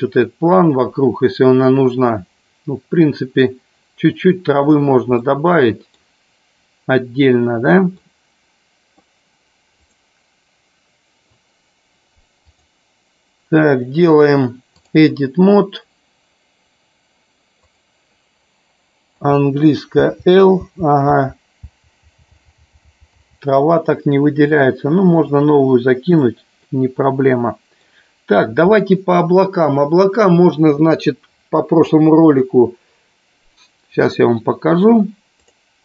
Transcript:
вот этот план вокруг, если она нужна. Ну, в принципе, чуть-чуть травы можно добавить отдельно, да? Так, делаем Edit Mode. Английская L. Ага. Трава так не выделяется. Ну, можно новую закинуть, не проблема. Так, давайте по облакам. Облака можно, значит, по прошлому ролику. Сейчас я вам покажу.